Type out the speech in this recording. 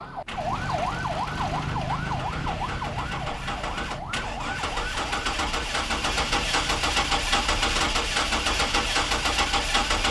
(no speech)